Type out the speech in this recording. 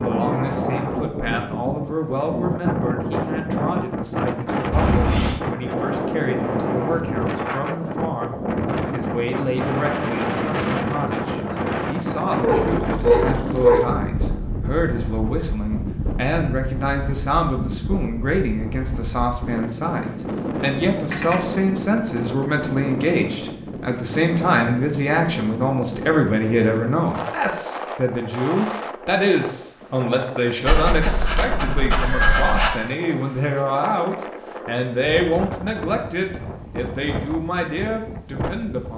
Along this same footpath Oliver well remembered he had trodden beside Mr. Bumble when he first carried him to the workhouse from the farm. His way lay directly in front of the cottage. He saw the troop with his half-closed eyes, heard his low whistling, and recognized the sound of the spoon grating against the saucepan's sides. And yet the self-same senses were mentally engaged, at the same time in busy action with almost everybody he had ever known. "Yes," said the Jew, "that is, unless they should unexpectedly come across any when they are out, and they won't neglect it. If they do, my dear, depend upon